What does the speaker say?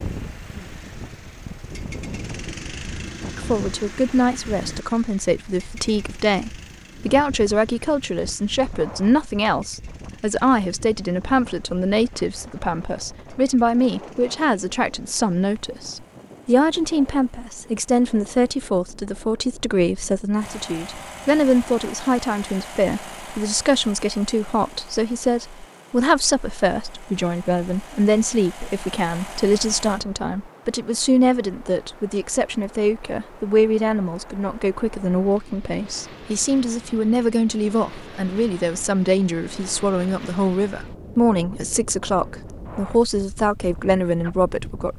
Look forward to a good night's rest to compensate for the fatigue of day. The gauchos are agriculturalists and shepherds and nothing else, as I have stated in a pamphlet on the natives of the Pampas, written by me, which has attracted some notice. The Argentine Pampas extend from the 34th to the 40th degree of southern latitude. Glenarvan thought it was high time to interfere, but the discussion was getting too hot, so he said, "We'll have supper first," rejoined Glenarvan, "and then sleep, if we can, till it is starting time." But it was soon evident that, with the exception of Theuka, the wearied animals could not go quicker than a walking pace. He seemed as if he were never going to leave off, and really there was some danger of his swallowing up the whole river. Morning, at 6 o'clock, the horses of Thalcave, Glenarvan and Robert were got